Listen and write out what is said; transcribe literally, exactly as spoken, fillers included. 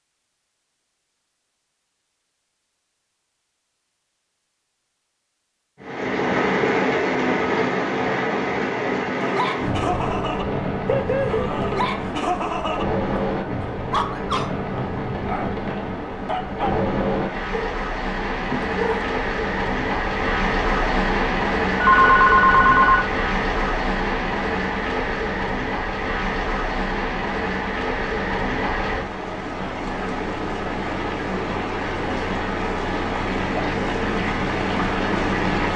(no speech)